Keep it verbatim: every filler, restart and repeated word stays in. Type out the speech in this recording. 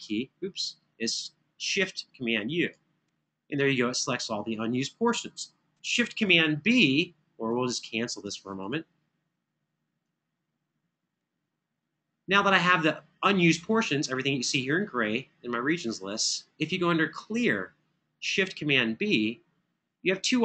key, oops, is Shift Command U. And there you go, it selects all the unused portions. Shift Command B, or we'll just cancel this for a moment. Now that I have the unused portions, everything you see here in gray in my regions list, if you go under Clear, Shift Command B, you have two